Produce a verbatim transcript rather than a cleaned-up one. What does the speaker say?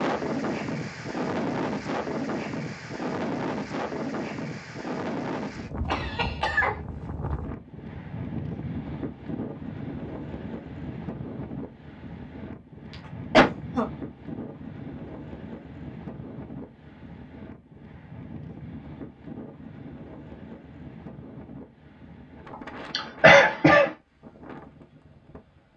(no speech)